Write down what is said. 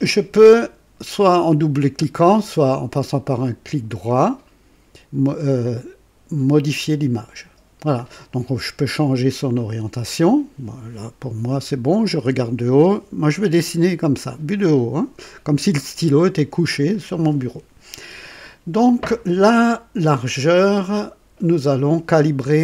Je peux, soit en double-cliquant, soit en passant par un clic droit, modifier l'image. Voilà, donc je peux changer son orientation. Voilà, pour moi c'est bon, je regarde de haut. Moi je vais dessiner comme ça, vu de haut, hein, comme si le stylo était couché sur mon bureau. Donc la largeur, nous allons calibrer